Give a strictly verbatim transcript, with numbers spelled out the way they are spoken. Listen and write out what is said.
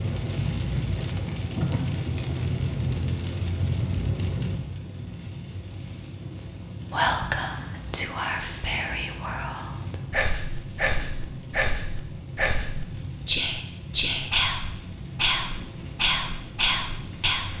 Welcome to our fairy world. J, J, L, L, L, L, L.